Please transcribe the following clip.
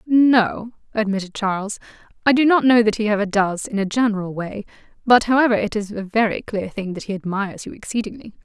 No, admitted Charles. I do not know that he ever does in a general way, but however it is a very clear thing that he admires you exceedingly.